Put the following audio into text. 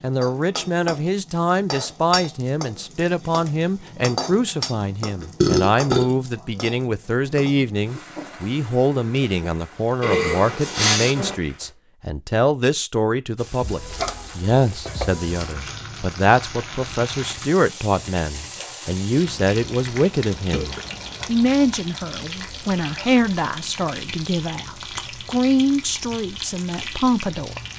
And the rich men of his time despised him, and spit upon him, and crucified him. And I move that beginning with Thursday evening, we hold a meeting on the corner of Market and Main Streets, and tell this story to the public." "Yes," said the other, "but that's what Professor Stewart taught men, and you said it was wicked of him." "Imagine her when her hair dye started to give out. Green streaks in that pompadour.